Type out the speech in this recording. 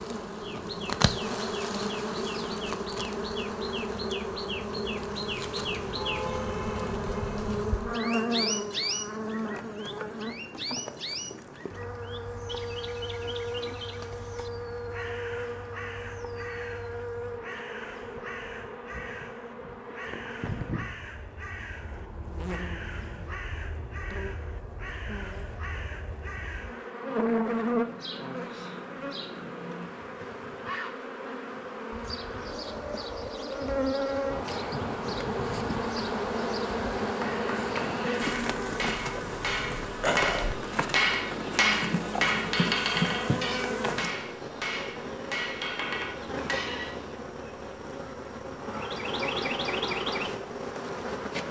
(no speech)